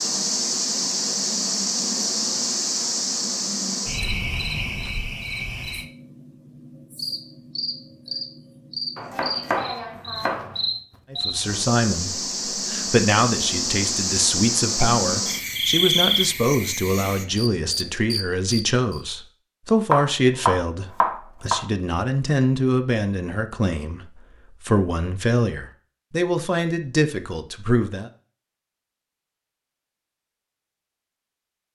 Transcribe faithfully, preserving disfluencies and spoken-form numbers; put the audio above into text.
Of Sir Simon. But now that she had tasted the sweets of power, she was not disposed to allow Julius to treat her as he chose. So far she had failed, but she did not intend to abandon her claim for one failure. They will find it difficult to prove that.